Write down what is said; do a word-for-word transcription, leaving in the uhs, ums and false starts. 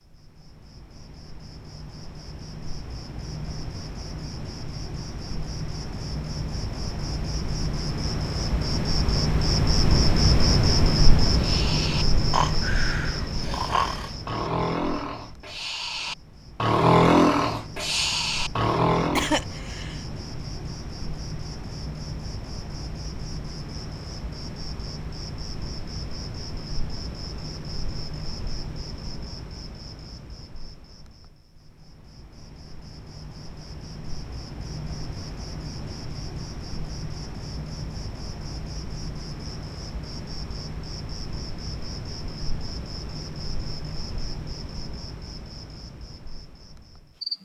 (no speech)